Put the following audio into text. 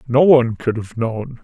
No one could have known.